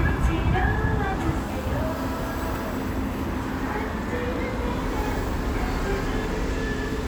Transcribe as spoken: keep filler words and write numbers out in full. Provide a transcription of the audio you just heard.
(no speech)